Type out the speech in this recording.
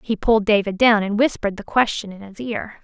He pulled David down and whispered the question in his ear.